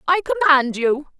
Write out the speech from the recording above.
I command you.